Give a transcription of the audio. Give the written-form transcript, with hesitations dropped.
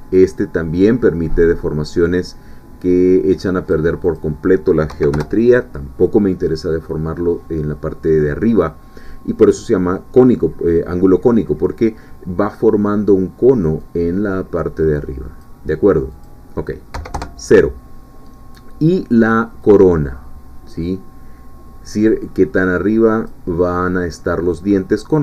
Este también permite deformaciones que echan a perder por completo la geometría. Tampoco me interesa deformarlo en la parte de arriba, y por eso se llama cónico, ángulo cónico, porque va formando un cono en la parte de arriba. ¿De acuerdo? Ok. 0. Y la corona, ¿sí? Es decir, que tan arriba van a estar los dientes con